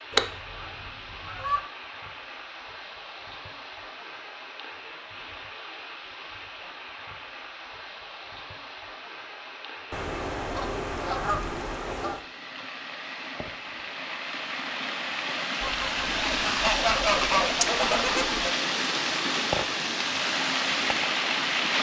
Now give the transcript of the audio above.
(no speech)